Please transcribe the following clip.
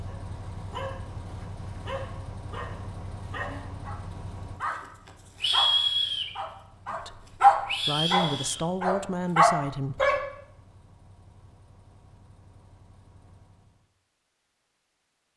Riding with a stalwart man beside him.